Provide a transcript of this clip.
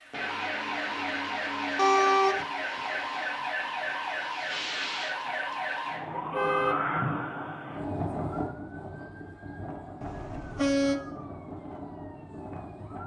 (no speech)